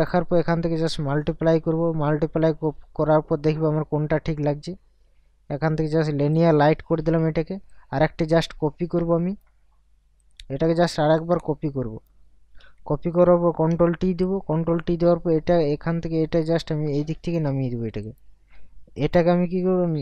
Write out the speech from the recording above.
দেখার পর এখান থেকে জাস্ট মাল্টিপ্লাই করব। মাল্টিপ্লাই করার পর দেখব আমার কোনটা ঠিক লাগছে। এখান থেকে জাস্ট লিনিয়ার লাইট করে দিলাম এটাকে। আরেকটি জাস্ট কপি করব আমি, এটাকে জাস্ট আরেকবার কপি করব। কপি করার পর কন্ট্রোল টি দেবো। কন্ট্রোল টি দেওয়ার পর এটা এখান থেকে এটা জাস্ট আমি এই দিক থেকে নামিয়ে দেবো এটাকে। আমি কি করব,